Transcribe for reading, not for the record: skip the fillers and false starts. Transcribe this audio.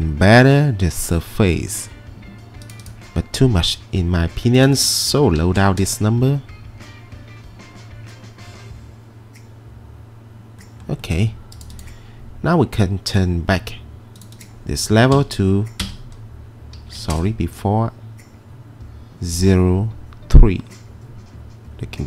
better the surface, but too much in my opinion, so low down this number. Okay, now we can turn back this level to, sorry, before 0.3.